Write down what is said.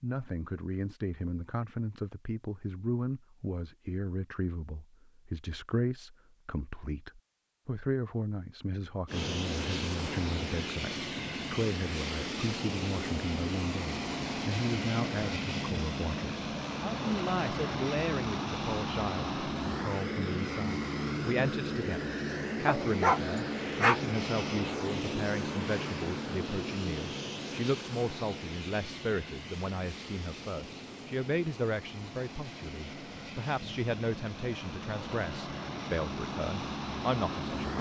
Nothing could reinstate him in the confidence of the people. His ruin was irretrievable. His disgrace complete. For 3 or 4 nights, Mrs. Hawkins and Mary had been watching by the bedside. Clay had arrived, preceding Washington by 1 day, and he was now added to the corps of watchers. "How can you lie so glaringly to the poor child?" he called from the inside. We entered together. Catherine was there, making herself useful and preparing some vegetables for the approaching meal. She looked more sulky and less spirited than when I had seen her first. She obeyed his directions very punctually. Perhaps she had no temptation to transgress. Fail to return. I'm not in such a hurry.